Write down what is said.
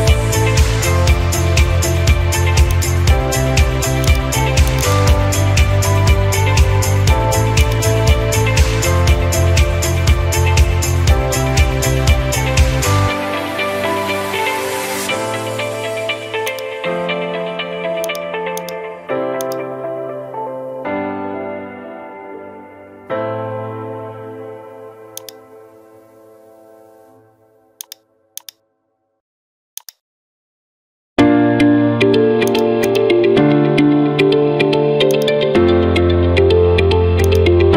(no speech)